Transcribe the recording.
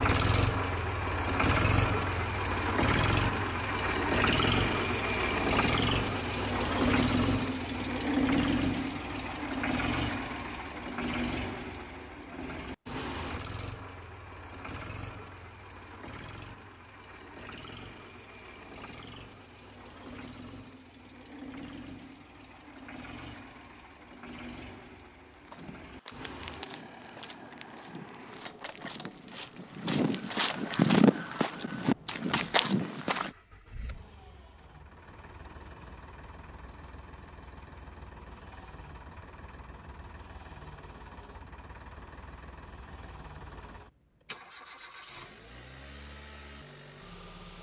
(no speech)